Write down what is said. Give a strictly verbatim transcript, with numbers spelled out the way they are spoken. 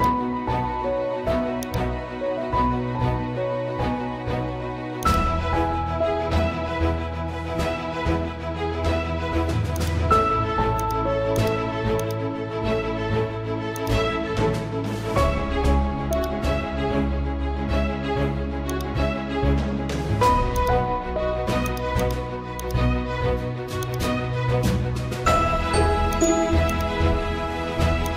(no speech)